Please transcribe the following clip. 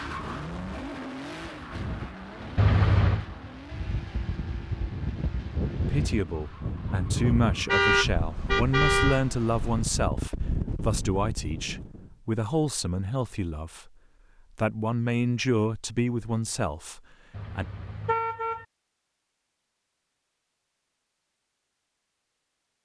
Pitiable, and too much of a shell. One must learn to love oneself. Thus do I teach, with a wholesome and healthy love, that one may endure to be with oneself, and